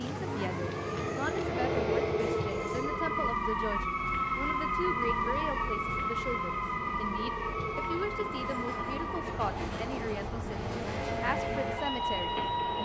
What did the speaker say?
in Santiago, none is better worth visiting than the Temple of the Joji, one of the two great burial places of the Shoguns. Indeed, if you wish to see the most beautiful spot in any Oriental city, ask for the cemetery.